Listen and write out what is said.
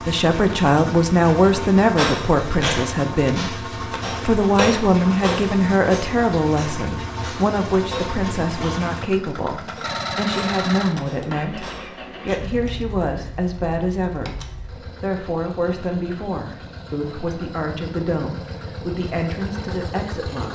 The shepherd child was now worse than ever the poor princess had been, for the wise woman had given her a terrible lesson, one of which the princess was not capable, and she had known what it meant. Yet here she was, as bad as ever, therefore worse than before. Booth was the arch of the dome, with the entrance to the exit lock,